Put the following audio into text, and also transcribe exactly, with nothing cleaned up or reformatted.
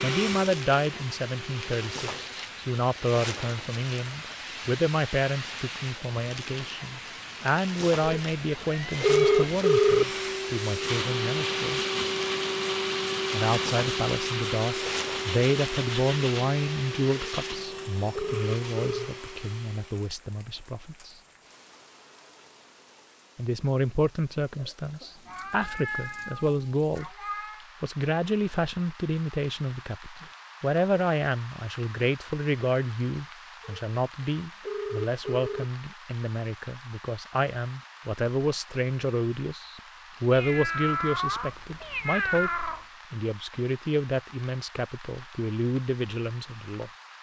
My dear mother died in seventeen thirty-six, soon after our return from England, whither my parents took me for my education, and where I made the acquaintance of Mister Warrington, whom my children never saw. And outside the palace in the dark, they that had borne the wine in jewelled cups mocked in low voices at the king and at the wisdom of his prophets. In this more important circumstance, Africa, as well as Gaul, was gradually fashioned to the imitation of the capital. Wherever I am, I shall gratefully regard you, and shall not be the less welcomed in America, because I am, whatever was strange or odious, whoever was guilty or suspected, might hope, in the obscurity of that immense capital, to elude the vigilance of the law.